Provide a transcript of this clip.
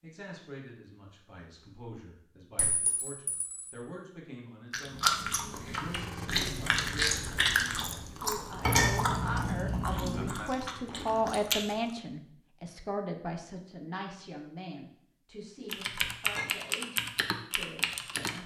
Exasperated as much by his composure as by his good fortune, their words became unintelligible. I have the honor of a request to call at the mansion, escorted by such a nice young man, to see Mr. Parker, the agent.